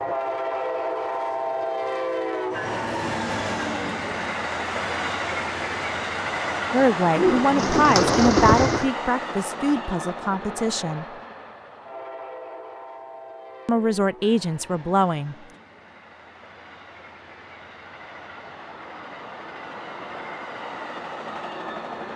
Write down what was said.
Uruguay, who won a prize in a Battle Creek breakfast food puzzle competition. Resort agents were blowing.